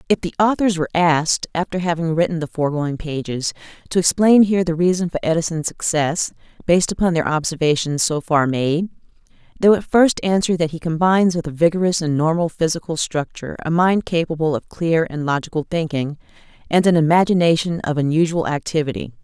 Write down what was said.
If the authors were asked, after having written the foregoing pages, to explain here the reason for Edison's success based upon their observations so far made, they would first answer that he combines with a vigorous and normal physical structure a mind capable of clear and logical thinking and an imagination of unusual activity.